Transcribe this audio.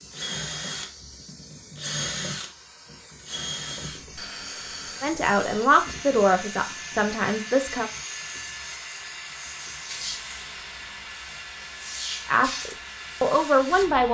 Went out and locked the door of his office. Sometimes this couple athletes go over one by one